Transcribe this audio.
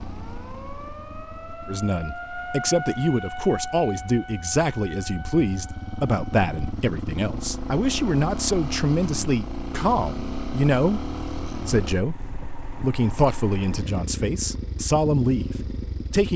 There's none. Except that you would of course always do exactly as you pleased about that and everything else. I wish you were not so tremendously calm, you know, said Joe, looking thoughtfully into John's face. Solemn leave. Taking